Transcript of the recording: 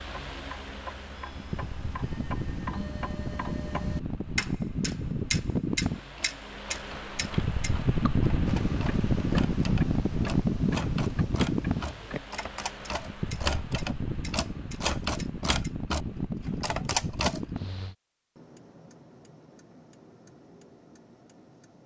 (no speech)